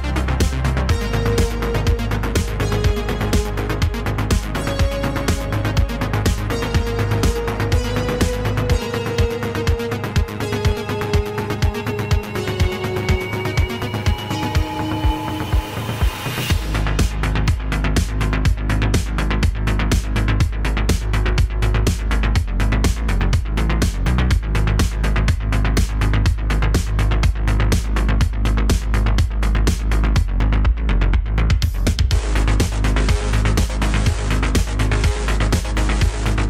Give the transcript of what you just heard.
(no speech)